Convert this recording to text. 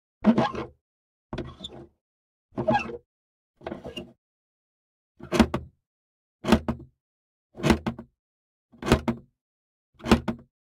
(no speech)